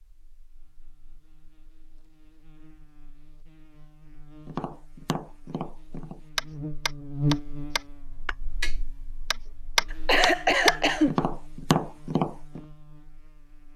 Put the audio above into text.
(no speech)